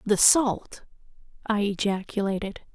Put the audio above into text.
The salt, I ejaculated.